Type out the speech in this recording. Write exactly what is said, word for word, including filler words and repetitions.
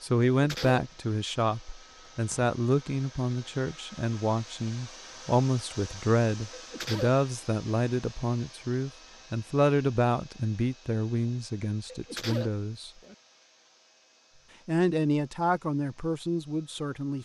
So he went back to his shop, and sat looking upon the church, and watching, almost with dread, the doves that lighted upon its roof, and fluttered about, and beat their wings against its windows. And any attack on their persons would certainly